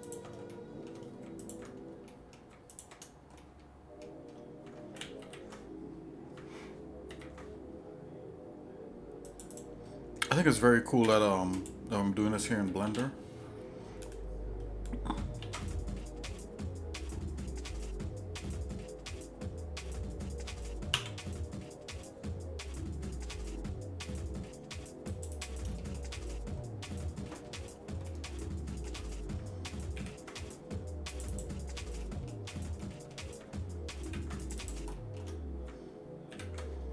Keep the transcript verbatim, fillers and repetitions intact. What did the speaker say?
I think it's very cool that um that I'm doing this here in Blender.